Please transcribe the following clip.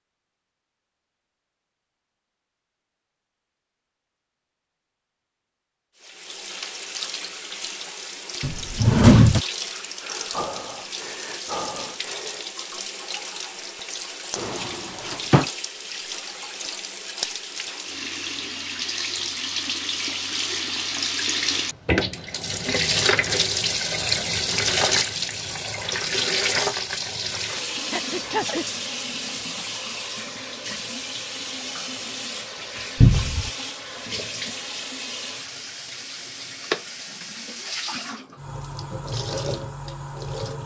(no speech)